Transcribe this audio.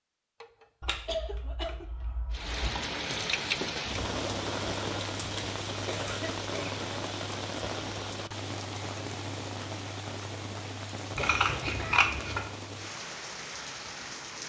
(no speech)